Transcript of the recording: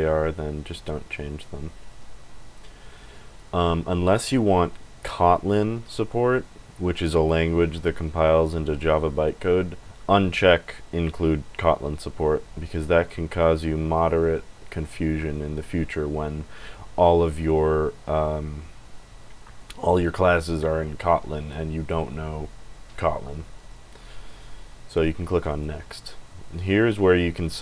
they are, then just don't change them. Unless you want Kotlin support, which is a language that compiles into Java bytecode, uncheck include Kotlin support, because that can cause you moderate confusion in the future when all your classes are in Kotlin and you don't know Kotlin. So you can click on Next. And here's where you can